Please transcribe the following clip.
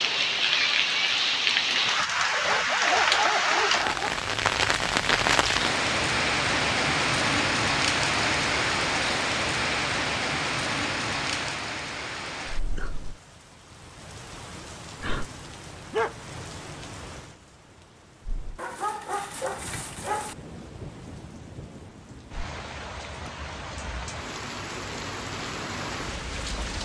(no speech)